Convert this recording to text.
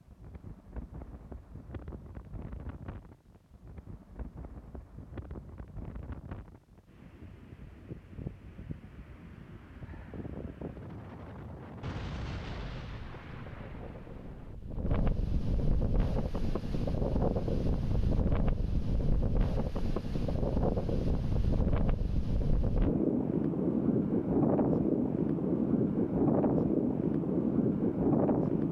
(no speech)